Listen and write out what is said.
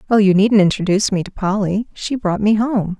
Well, you needn't introduce me to Polly. She brought me home.